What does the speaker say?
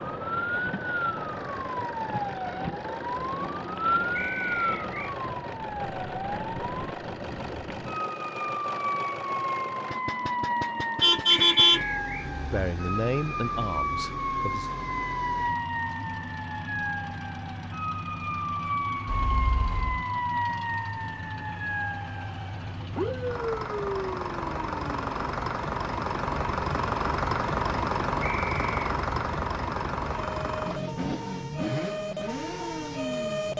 bearing the name and arms of